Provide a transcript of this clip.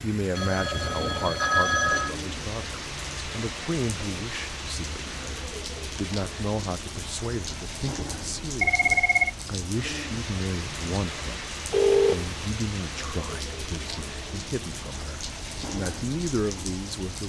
You may imagine how hard Harvey's brothers thought, and the queen, who wished to see her, did not know how to persuade her to think of it seriously. I wish you'd married one friend, and you do not try to keep him hidden from her. That neither of these was the